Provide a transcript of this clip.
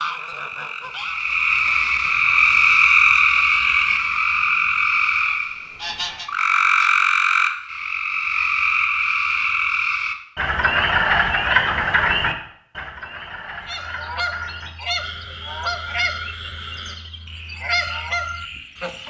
(no speech)